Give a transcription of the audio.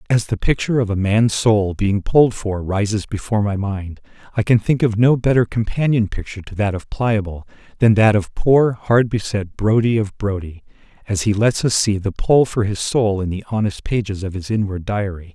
As the picture of a man's soul being pulled for rises before my mind, I can think of no better companion picture to that of Pliable than that of poor, hard-beset Brodie of Brodie, as he lets us see the pull for his soul in the honest pages of his inward diary.